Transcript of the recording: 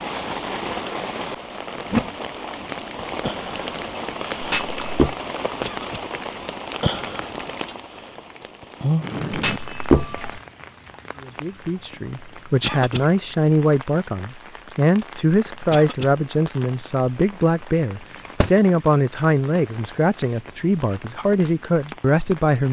A big beech tree, which had nice shiny white bark on it, and to his surprise the rabbit gentleman saw a big black bear standing up on his hind legs and scratching at the tree bark as hard as he could, arrested by her